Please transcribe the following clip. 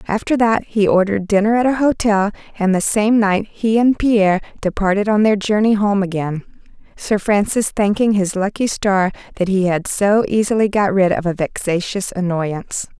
After that, he ordered dinner at a hotel, and the same night he and Pierre departed on their journey home again. Sir Francis thanking his lucky star that he had so easily got rid of a vexatious annoyance.